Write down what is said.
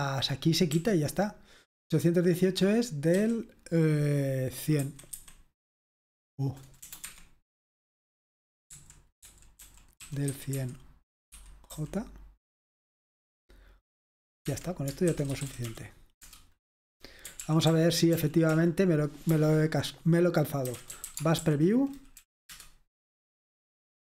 aquí se quita y ya está. 818 es del 100. Del 100. J. Ya está, con esto ya tengo suficiente. Vamos a ver si efectivamente me lo he calzado. Bash Preview.